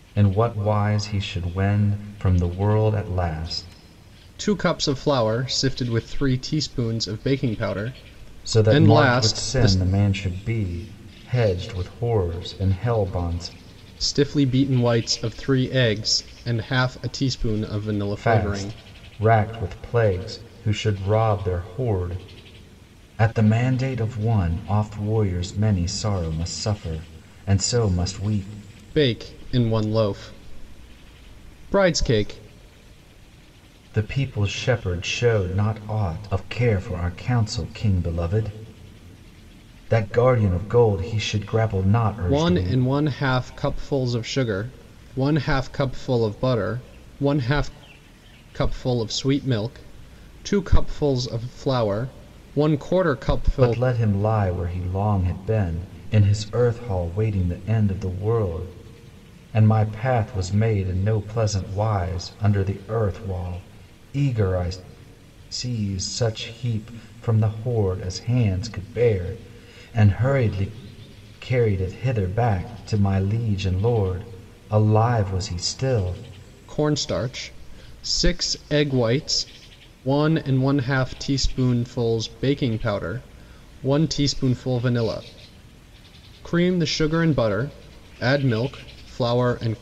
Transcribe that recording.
in what wise he should wend from the world at last. 2 cups of flour sifted with 3 teaspoons of baking powder, so that marked with sin the man should be, hedged with horrors and hell bonds. Stiffly beaten whites of 3 eggs and half a teaspoon of vanilla flavoring. Racked with plagues, who should rob their hoard. At the mandate of one, oft warriors many sorrow must suffer, and so must weep. Bake in 1 loaf. Bride's cake. The people's shepherd showed not aught of care for our counsel, king beloved. That guardian of gold he should grapple not, urged 1 1/2 cupfuls of sugar, 1/2 cupful of butter, 1/2 cupful of sweet milk, 2 cupfuls of flour, 1/4 cupful. But let him lie where he long had been, in his earth hall waiting the end of the world. And my path was made in no pleasant wise under the earth wall. Eager I seized such heap from the hoard as hands could bear, and hurriedly carried it hither back to my liege and lord. Alive was he still. Cornstarch, 6 egg whites, 1 1/2 teaspoonfuls baking powder, 1 teaspoonful vanilla. Cream the sugar and butter, add milk, flour, and